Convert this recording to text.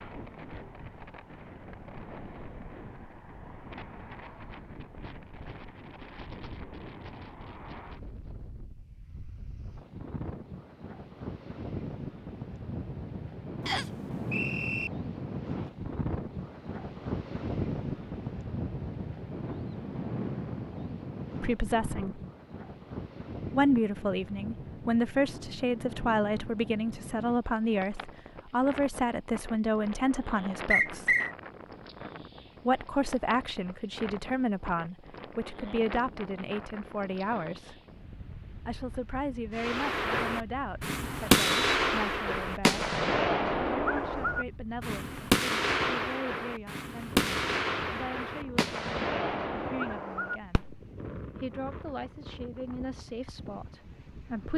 Prepossessing. One beautiful evening, when the first shades of twilight were beginning to settle upon the earth, Oliver sat at this window intent upon his books. What course of action could she determine upon, which could be adopted in 48 hours? "I shall surprise you very much, I have no doubt," said Rose, naturally embarrassed. "You showed great benevolence, and very dear young gentleman, and I am sure you will be hearing of him again." He dropped the lighted shaving in a safe spot, and put